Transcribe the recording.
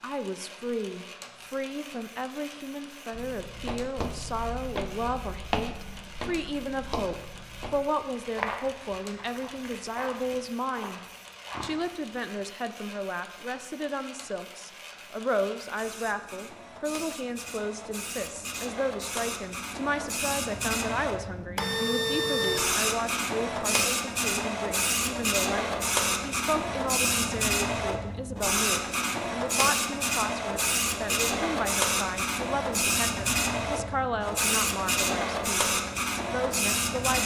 I was free from every human fetter of fear or sorrow or love or hate, free even of hope. For what was there to hope for when everything desirable was mine? She lifted Ventnor's head from her lap, rested it on the silks, arose, eyes wrathful, her little hands closed in fists, as though to strike him. To my surprise, I found that I was hungry, and with deep relief, I watched Jules parcels of food and drink, even though lifeless. He spoke in all the sincerity of truth, and Isabel knew it, and the thought came across her that with him by her side, the loving protector, Miss Carlyle could not mar her life's peace. Rose next to the library.